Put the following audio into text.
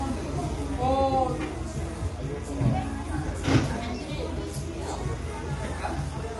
(no speech)